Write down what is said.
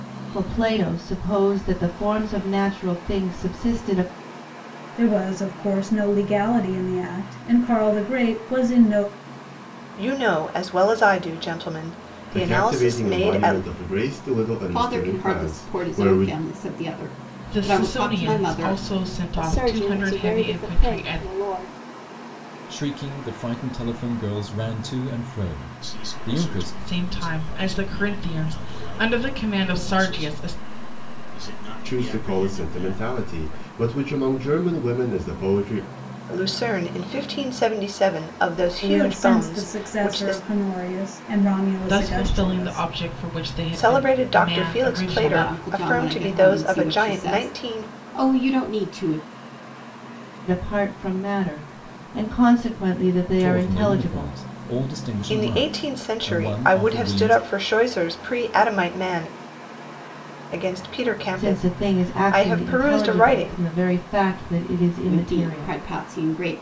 For Plato supposed that the forms of natural things subsisted. There was, of course, no legality in the act, and Karl the Great was in no... You know, as well as I do, gentlemen, the analysis made at... Father can hardly support his own family except the other. The Sicilians also sent off 200 heavy infantry and... Shrieking, the frightened telephone girls ran to and fro. The Empress... At the same time as the Corinthians, under the command of Sargius... Choose to call it sentimentality, but which among German women is the poetry... Lucerne in 1577 of those huge bones, the successor of Honorius and Romulus, thus fulfilling the object for which they had celebrated Dr. Felix Plater, affirmed to be those of a giant 19... Oh, you don't need to. Apart from matter, and consequently that they are intelligible. In the 18th century, I would have stood up for Scheuer's pre-Adamite man against Peter Campbell. Since the thing is actually I have perused a writing from the very fact that it is immaterial. Cried Patsy in great